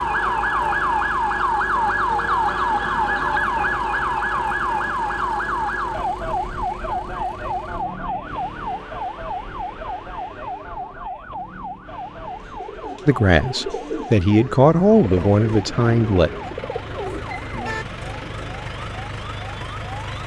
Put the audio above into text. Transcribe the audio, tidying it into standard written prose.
The grass that he had caught hold of one of its hind legs.